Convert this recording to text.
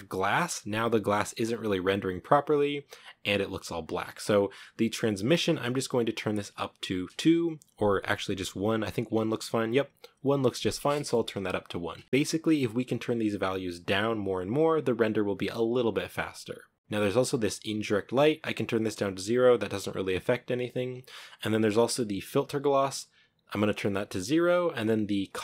glass. Now the glass isn't really rendering properly and it looks all black. So the transmission, I'm just going to turn this up to 2, or actually just 1. I think 1 looks fine. Yep, 1 looks just fine, so I'll turn that up to 1. Basically, if we can turn these values down more and more, the render will be a little bit faster. Now there's also this indirect light. I can turn this down to 0. That doesn't really affect anything. And then there's also the filter gloss. I'm going to turn that to 0, and then the